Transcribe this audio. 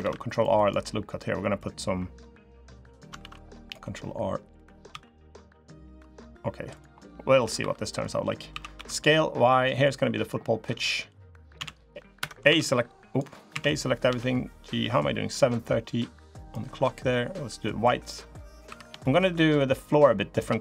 go. Control R, let's loop cut here. We're gonna put some Control R. Okay, we'll see what this turns out like. Scale Y, here's gonna be the football pitch. A, select everything. G, how am I doing? 7:30 on the clock there. Let's do it white. I'm gonna do the floor a bit different